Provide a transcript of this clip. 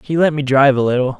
He let me drive a little.